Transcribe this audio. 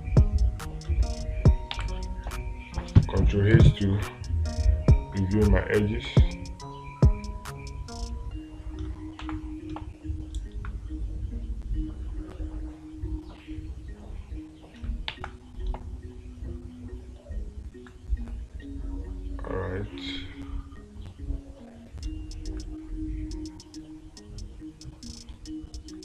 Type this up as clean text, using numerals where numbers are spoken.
Ctrl H to review my edges. Alright.